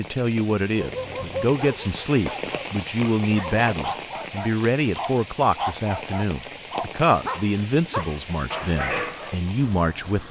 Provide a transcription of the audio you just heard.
to tell you what it is. Go get some sleep, which you will need badly, and be ready at 4 o'clock this afternoon, because the Invincibles march then, and you march with them.